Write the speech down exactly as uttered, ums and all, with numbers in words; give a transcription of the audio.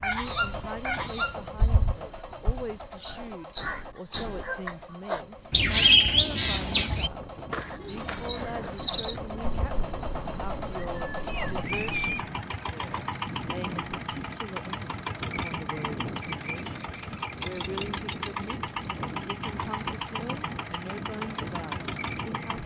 I knew from hiding place to hiding place, always pursued, or so it seemed to me, by these terrifying missiles. These poor lads have chosen you captain, after your desertion, sir, laying a particular emphasis upon the word desertion. We're willing to submit, and if we can come to terms, and no bones about it, think how